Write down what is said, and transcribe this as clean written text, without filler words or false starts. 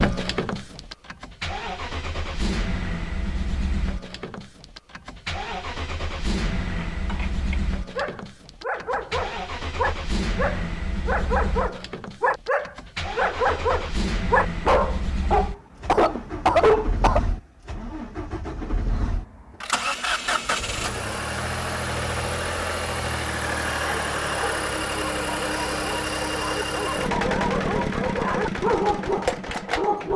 (no speech)